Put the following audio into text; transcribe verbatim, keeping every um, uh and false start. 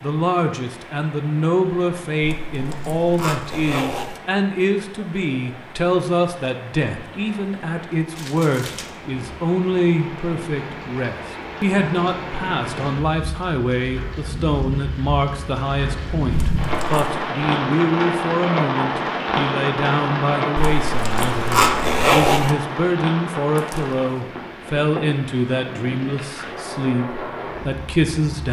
the largest and the nobler faith in all that is and is to be, tells us that death, even at its worst, is only perfect rest. He had not passed on life's highway the stone that marks the highest point, but being weary for a moment, he lay down by the wayside and, using his burden for a pillow, fell into that dreamless sleep that kisses down